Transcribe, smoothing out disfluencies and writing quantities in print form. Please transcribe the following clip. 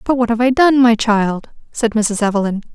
"But what have I done, my child?" said Mrs. Evelyn.